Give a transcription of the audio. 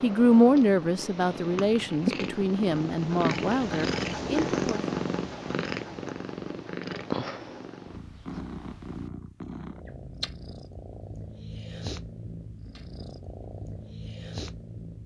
He grew more nervous about the relations between him and Mark Wilder in proportion.